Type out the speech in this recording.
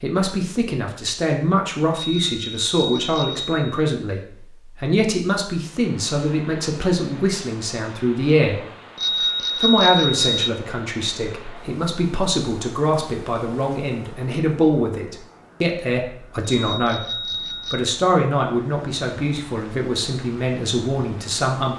It must be thick enough to stand much rough usage of a sort which I will explain presently, and yet it must be thin so that it makes a pleasant whistling sound through the air. For my other essential of a country stick, it must be possible to grasp it by the wrong end and hit a ball with it. Get there, I do not know, but a starry night would not be so beautiful if it was simply meant as a warning to some